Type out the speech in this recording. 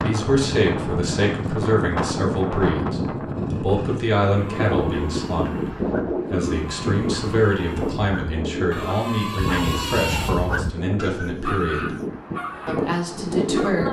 These were saved for the sake of preserving the several breeds, the bulk of the island cattle being slaughtered, as the extreme severity of the climate ensured all meat remaining fresh for almost an indefinite period. As to deter